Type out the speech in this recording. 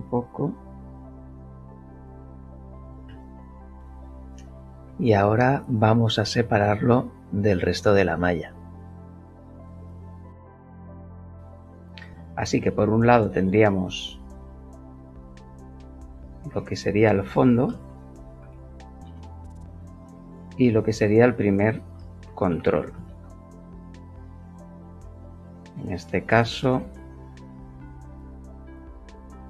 poco. Y ahora vamos a separarlo del resto de la malla. Así que por un lado tendríamos lo que sería el fondo y lo que sería el primer control. En este caso